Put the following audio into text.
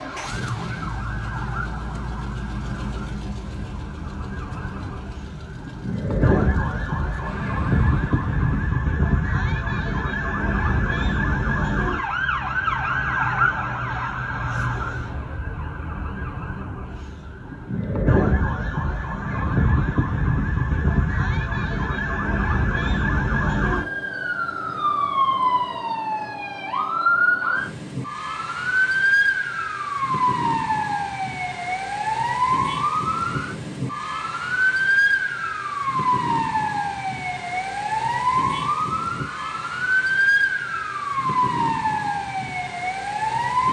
(no speech)